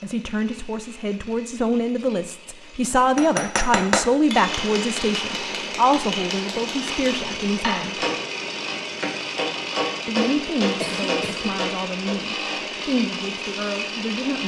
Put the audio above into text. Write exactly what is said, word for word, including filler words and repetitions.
As he turned his horse's head towards his own end of the lists, he saw the other trotting slowly back towards his station, also holding a broken spear shaft in his hand. There were many things that the Lord smiled all the knew, things of which the Earl either did not